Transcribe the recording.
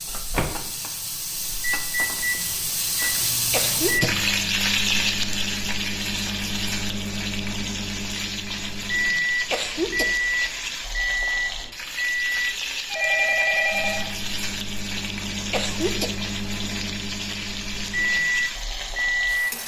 (no speech)